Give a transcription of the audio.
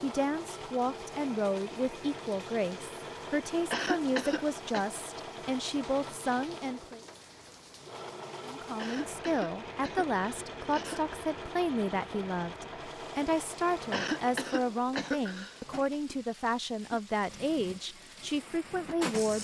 He danced, walked, and rode with equal grace. Her taste for music was just, and she both sung and played with calming skill. At the last, Klopstock said plainly that he loved, and I started as for a wrong thing. According to the fashion of that age, she frequently wore